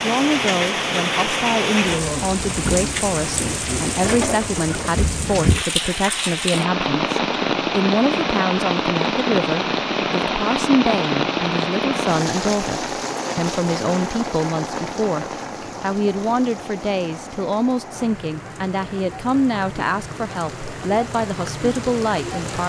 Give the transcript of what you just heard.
Long ago, when hostile Indians haunted the great forest, and every settlement had its fort for the protection of the inhabitants, in one of the towns on the Connecticut River lived Parson Bain and his little son and daughter, and from his own people months before, how he had wandered for days till almost sinking, and that he had come now to ask for help, led by the hospitable light in